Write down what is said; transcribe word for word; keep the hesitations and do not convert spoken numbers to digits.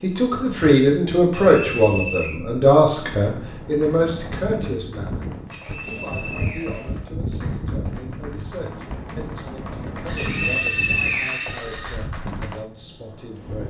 He took the freedom to approach one of them and ask her in the most courteous manner if he might have the honour to assist her in her research, entering on covering one of my high character and unspotted virtue.